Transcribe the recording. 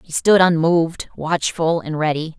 He stood unmoved, watchful, and ready.